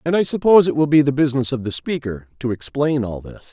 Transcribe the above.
And I suppose it will be the business of the speaker to explain all this.